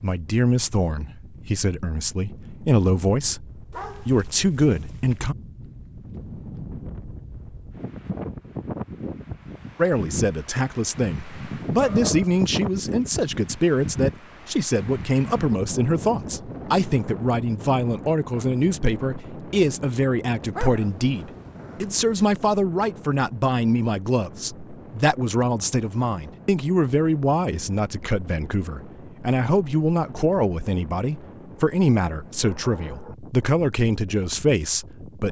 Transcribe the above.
"My dear Miss Thorne," he said earnestly, in a low voice, "you are too good and kind." Rarely said a tactless thing, but this evening she was in such good spirits that she said what came uppermost in her thoughts. "I think that writing violent articles in a newspaper is a very active part indeed. It serves my father right for not buying me my gloves." That was Ronald's state of mind. "I think you were very wise not to cut Vancouver, and I hope you will not quarrel with anybody for any matter so trivial." The color came to Joe's face, but